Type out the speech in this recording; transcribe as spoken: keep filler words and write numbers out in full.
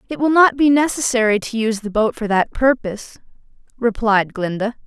"It will not be necessary to use the boat for that purpose," replied Glinda.